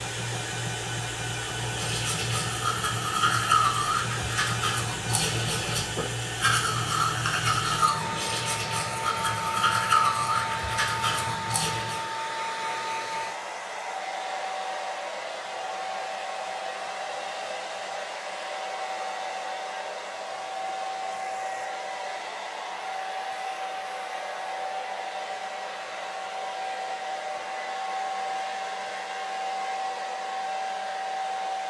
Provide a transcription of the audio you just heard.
(no speech)